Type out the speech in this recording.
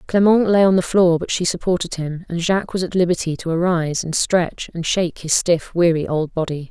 Clement lay on the floor, but she supported him, and Jacques was at liberty to arise and stretch and shake his stiff, weary old body.